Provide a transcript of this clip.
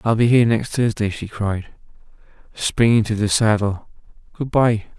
"I'll be here next Thursday," she cried, springing to the saddle. "Goodbye."